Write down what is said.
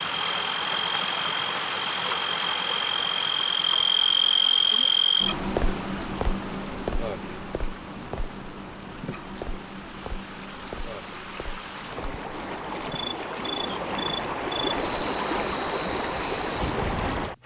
(no speech)